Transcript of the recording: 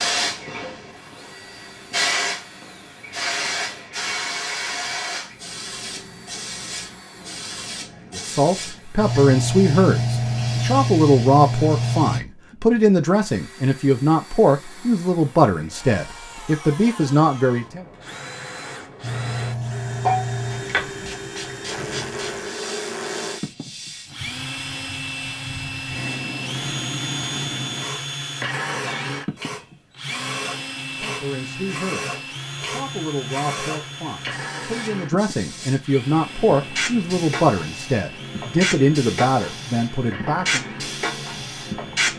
Salt, pepper, and sweet herbs. Chop a little raw pork fine. Put it in the dressing, and if you have not pork, use a little butter instead. If the beef is not very tender, pepper and sweet herbs. Chop a little raw pork fine. Put it in the dressing, and if you have not pork, use a little butter instead. Dip it into the batter, then put it back in.